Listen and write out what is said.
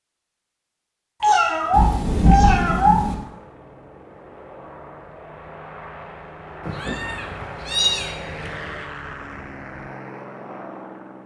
(no speech)